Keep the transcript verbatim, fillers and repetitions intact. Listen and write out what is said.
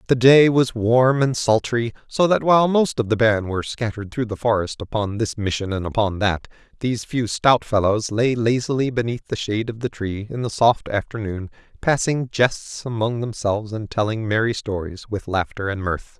The day was warm and sultry, so that while most of the band were scattered through the forest upon this mission and upon that, these few stout fellows lay lazily beneath the shade of the tree in the soft afternoon, passing jests among themselves and telling merry stories with laughter and mirth.